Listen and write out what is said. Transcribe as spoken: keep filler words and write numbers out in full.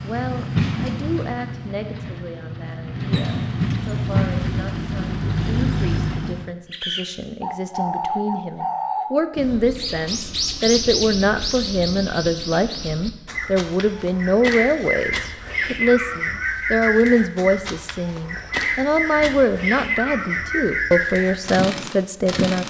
Well, I do act negatively on that idea, insofar as not trying to increase the difference of position existing between him and work in this sense, that if it were not for him and others like him, there would have been no railways. But listen, there are women's voices singing, and on my word, not badly too. For yourself, said Stepanovich.